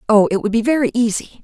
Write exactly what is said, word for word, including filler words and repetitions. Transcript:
Oh, it would be very easy.